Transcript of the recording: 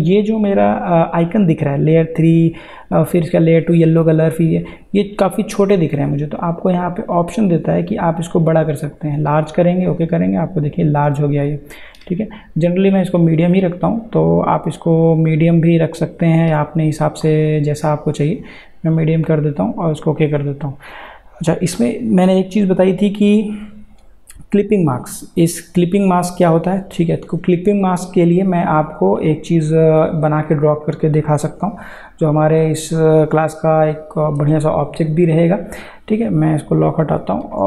ये जो मेरा आइकन दिख रहा है लेयर 3 फिर इसका लेयर 2 येलो कलर, फिर ये काफ़ी छोटे दिख रहे हैं मुझे, तो आपको यहाँ पे ऑप्शन देता है कि आप इसको बड़ा कर सकते हैं। लार्ज करेंगे, ओके करेंगे, आपको देखिए लार्ज हो गया ये, ठीक है। जनरली मैं इसको मीडियम ही रखता हूँ, तो आप इसको मीडियम भी रख सकते हैं या अपने हिसाब से जैसा आपको चाहिए। मैं मीडियम कर देता हूँ और इसको ओके कर देता हूँ। अच्छा, इसमें मैंने एक चीज़ बताई थी कि क्लिपिंग मास्क, इस क्लिपिंग मास्क क्या होता है, ठीक है। तो क्लिपिंग मास्क के लिए मैं आपको एक चीज़ बना के ड्रॉ करके दिखा सकता हूँ, जो हमारे इस क्लास का एक बढ़िया सा ऑब्जेक्ट भी रहेगा, ठीक है। मैं इसको लॉक हटाता हूँ